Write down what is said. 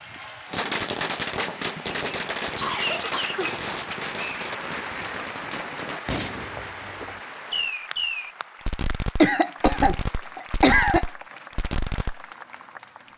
(no speech)